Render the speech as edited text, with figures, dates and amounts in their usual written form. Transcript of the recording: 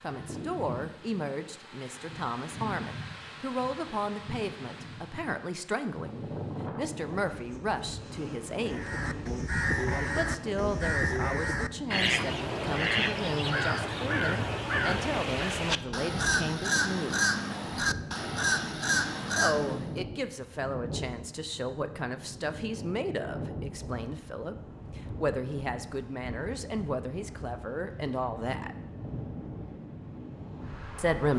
From its door emerged Mr. Thomas Harmon, who rolled upon the pavement, apparently strangling. Mr. Murphy rushed to his aid. But still, there was always the chance that he would come into the room just for a minute and tell them some of the latest Cambridge news. Oh, it gives a fellow a chance to show what kind of stuff he's made of, explained Philip. Whether he has good manners and whether he's clever and all that, said Rim.